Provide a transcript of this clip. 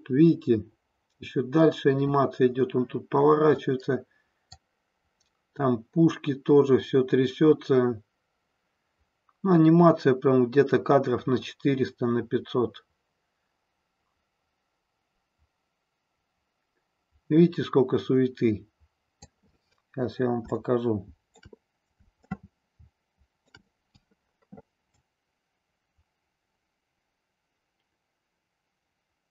Видите, еще дальше анимация идет. Он тут поворачивается. Там пушки тоже, все трясется. Ну, анимация прям где-то кадров на 400, на 500. Видите, сколько суеты. Сейчас я вам покажу.